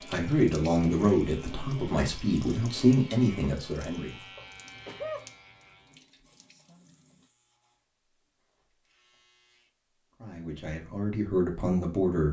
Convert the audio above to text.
I hurried along the road at the top of my speed without seeing anything of Sir Henry. Cry which I had already heard upon the border